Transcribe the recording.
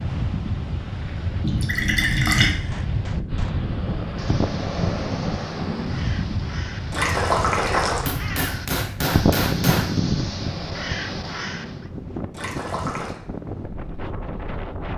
(no speech)